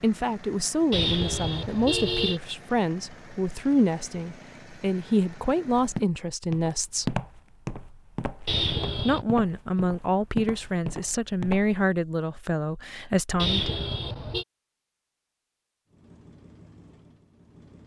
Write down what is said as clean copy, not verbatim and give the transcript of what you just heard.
In fact, it was so late in the summer that most of Peter's friends were through nesting, and he had quite lost interest in nests. Not one among all Peter's friends is such a merry-hearted little fellow as Tommy Tit.